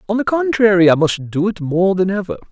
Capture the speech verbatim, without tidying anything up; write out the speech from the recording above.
On the contrary, I must do it more than ever.